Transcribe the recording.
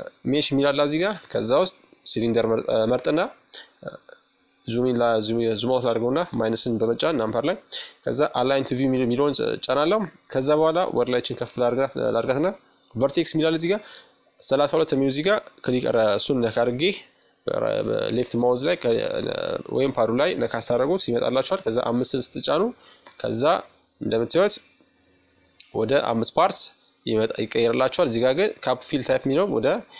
ሜሽ ሚላላ እዚህ ጋር ከዛ ውስጥ ሲሊንደር መርጥና ዙም አውት አድርገውና ማይነስን በመጫን ናምበር ላይ ከዛ አላይን ቱ ቪው ሚሊዮን ጫናለው ከዛ በኋላ ወር ላይችን ከፍ ላድርጋትና ቨርቴክስ ሚላል እዚህ ጋር 32 የሚው እዚህ ጋር ክሊክ እሱን ነካ አድርጌ ሌፍት ማውዝ ላይ ወይም ፓዱ ላይ ነካ አሳረጉት ሲመጣላችኋል ከዛ 5 ስትጫኑ ከዛ እንደምታዩት ወደ 5 ፓርትስ ይቀየርላችኋል እዚህ ጋር ግን ካፕ ፊል ታይፕ ሚለው ወደ